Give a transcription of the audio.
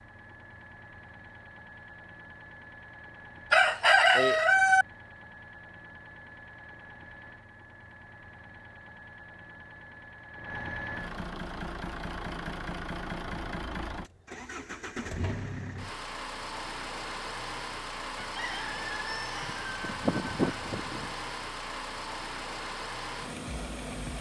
(no speech)